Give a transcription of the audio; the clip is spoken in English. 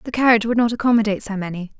The carriage would not accommodate so many.